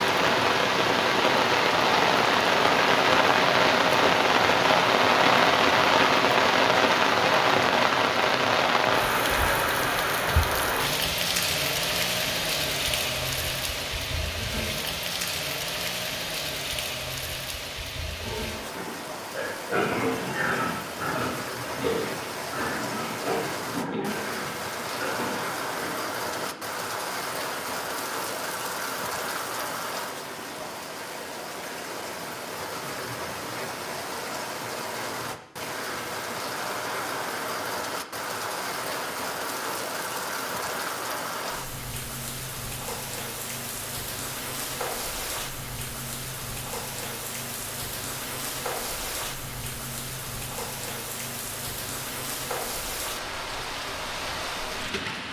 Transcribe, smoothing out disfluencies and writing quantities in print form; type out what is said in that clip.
(no speech)